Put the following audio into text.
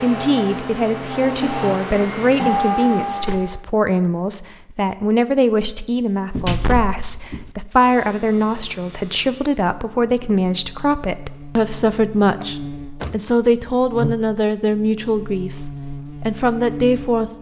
Indeed, it had heretofore been a great inconvenience to these poor animals that, whenever they wished to eat a mouthful of grass, the fire out of their nostrils had shriveled it up before they could manage to crop it. "I have suffered much," and so they told one another their mutual griefs, and from that day forth